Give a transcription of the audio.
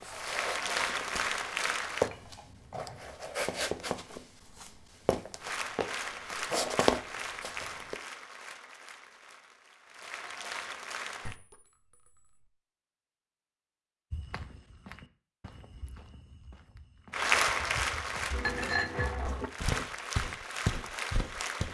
(no speech)